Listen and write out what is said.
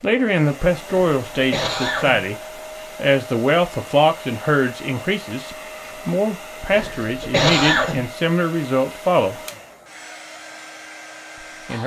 Later in the pastoral stage of society, as the wealth of flocks and herds increases, more pasturage is needed and similar results follow.